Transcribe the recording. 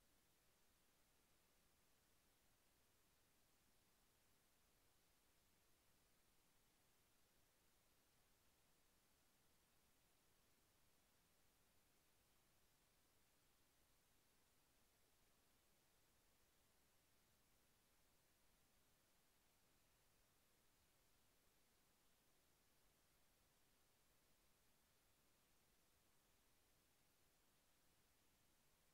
(no speech)